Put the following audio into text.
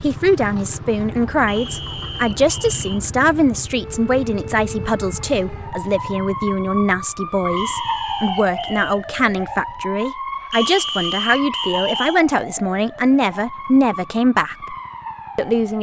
He threw down his spoon and cried, "I'd just as soon starve in the streets and wade in its icy puddles too, as live here with you and your nasty boys, and work in that old canning factory. I just wonder how you'd feel if I went out this morning and never came back." Losing